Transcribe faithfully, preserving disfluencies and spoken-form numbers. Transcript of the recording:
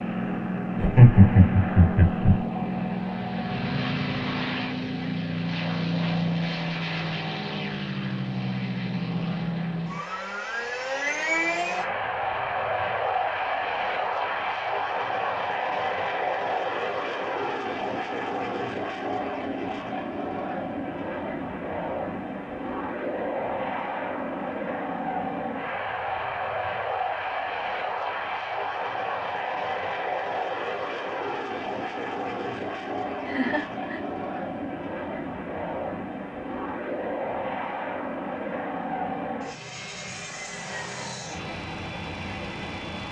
(no speech)